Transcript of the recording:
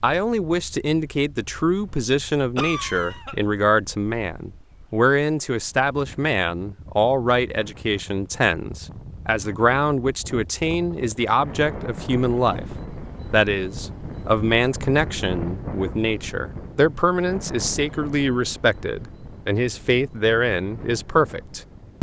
I only wish to indicate the true position of nature in regard to man, wherein to establish man all right education tends, as the ground which to attain is the object of human life, that is, of man's connection with nature. Their permanence is sacredly respected, and his faith therein is perfect.